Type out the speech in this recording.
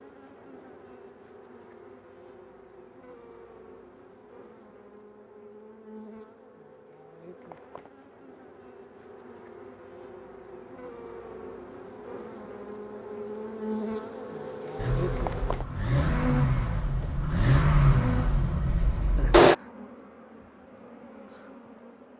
(no speech)